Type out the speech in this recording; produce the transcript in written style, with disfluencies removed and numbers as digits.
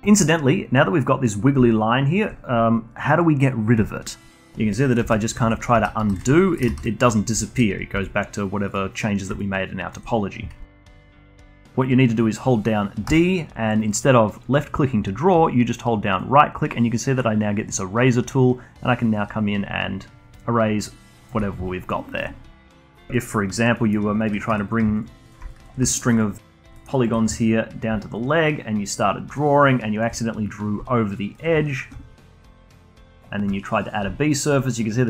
Incidentally, now that we've got this wiggly line here, how do we get rid of it? You can see that if I just kind of try to undo, it doesn't disappear. It goes back to whatever changes that we made in our topology. What you need to do is hold down D, and instead of left clicking to draw, you just hold down right click, and you can see that I now get this eraser tool, and I can now come in and erase whatever we've got there. If, for example, you were maybe trying to bring this string of polygons here down to the leg, and you started drawing, and you accidentally drew over the edge, and then you tried to add a B surface, you can see that